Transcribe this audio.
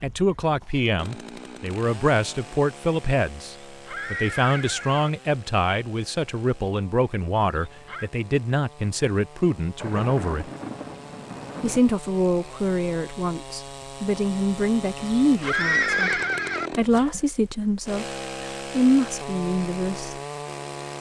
At 2:00 p.m., they were abreast of Port Phillip Heads, but they found a strong ebb tide with such a ripple and broken water that they did not consider it prudent to run over it. He sent off a royal courier at once, bidding him bring back an immediate answer. At last he said to himself, "There must be an end to this."